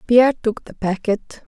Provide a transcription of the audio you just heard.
Pierre took the packet,